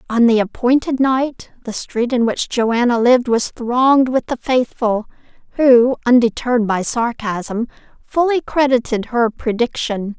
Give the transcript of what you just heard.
On the appointed night, the street in which Joanna lived was thronged with the faithful, who, undeterred by sarcasm, fully credited her prediction.